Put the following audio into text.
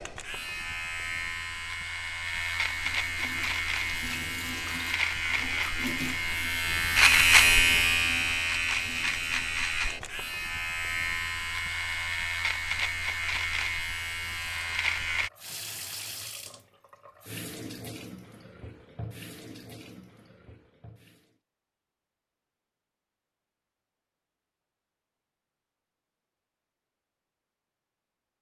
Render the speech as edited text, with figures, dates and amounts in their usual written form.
(no speech)